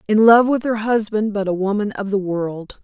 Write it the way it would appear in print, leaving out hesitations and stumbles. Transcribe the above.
in love with her husband, but a woman of the world.